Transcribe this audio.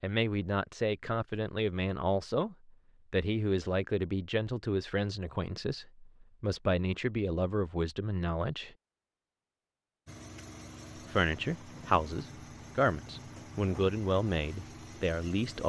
And may we not say confidently of man also, that he who is likely to be gentle to his friends and acquaintances must by nature be a lover of wisdom and knowledge? Furniture, houses, garments, when good and well made, they are least